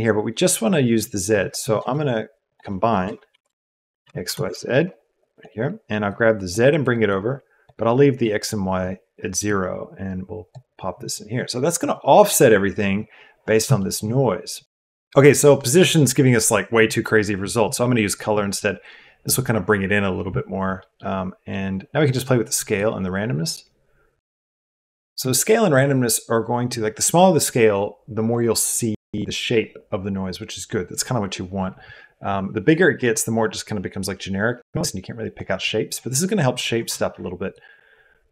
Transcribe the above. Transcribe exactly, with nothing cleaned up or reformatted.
here, but we just want to use the Z. So I'm going to combine X, Y, Z right here, and I'll grab the Z and bring it over, but I'll leave the X and Y at zero, and we'll pop this in here. So that's going to offset everything based on this noise. Okay, so position's giving us like way too crazy results. So I'm going to use color instead. This will kind of bring it in a little bit more. Um, and now we can just play with the scale and the randomness. So scale and randomness are going to, like the smaller the scale, the more you'll see the shape of the noise, which is good. That's kind of what you want. Um, the bigger it gets, the more it just kind of becomes like generic noise and you can't really pick out shapes, but this is going to help shape stuff a little bit.